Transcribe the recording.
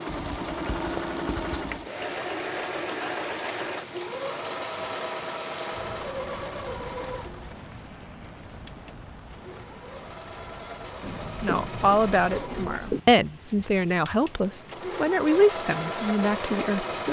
No, all about it tomorrow. And since they are now helpless, why not release them and send them back to the Earth soon?